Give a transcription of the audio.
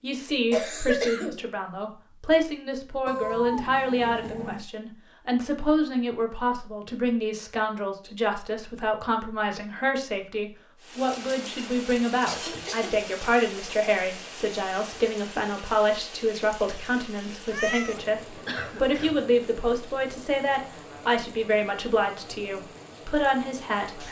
You see," pursued Mr. Brownlow, "placing this poor girl entirely out of the question, and supposing it were possible to bring these scoundrels to justice without compromising her safety, what good should we bring about?" "I beg your pardon, Mr. Harry," said Giles, giving a final polish to his ruffled countenance with the handkerchief, "but if you would leave the post boy to say that, I should be very much obliged to you." He put on his hat.